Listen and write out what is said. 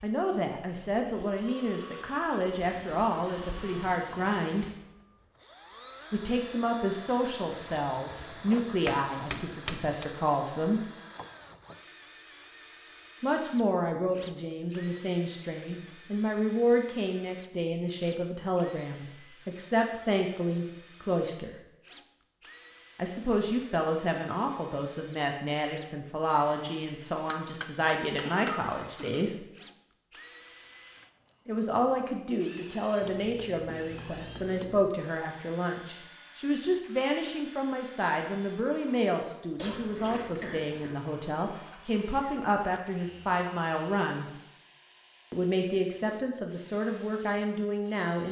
"I know that," I said, "but what I mean is that college, after all, is a pretty hard grind." "We take them up as social cells. Nuclei, I think the professor calls them." Much more I wrote to James in the same strain, and my reward came next day in the shape of a telegram: "Accept thankfully, Cloyster." "I suppose you fellows have an awful dose of mathematics and philology and so on, just as I did in my college days." It was all I could do to tell her the nature of my request when I spoke to her after lunch. She was just vanishing from my side when the burly male student, who was also staying in the hotel, came puffing up after his 5-mile run. It would make the acceptance of the sort of work I am doing now